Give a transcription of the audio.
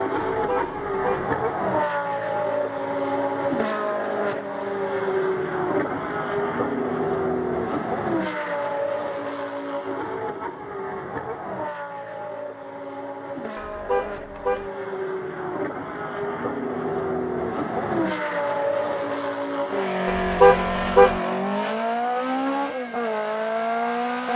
(no speech)